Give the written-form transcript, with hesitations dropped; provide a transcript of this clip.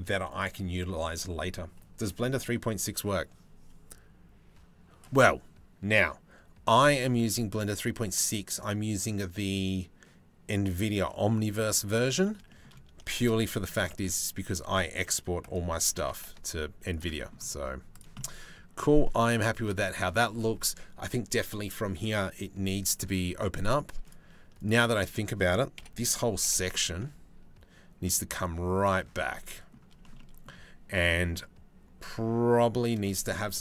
that I can utilize later. Does Blender 3.6 work? Well, now, I am using Blender 3.6. I'm using the NVIDIA Omniverse version, purely for the fact is because I export all my stuff to NVIDIA. So, cool. I am happy with that, how that looks. I think definitely from here, it needs to be open up. Now that I think about it, this whole section needs to come right back. And probably needs to have